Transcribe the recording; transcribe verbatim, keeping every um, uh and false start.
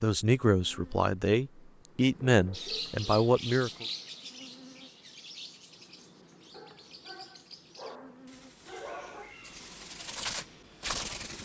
"Those negroes," replied they, "eat men, and by what miracle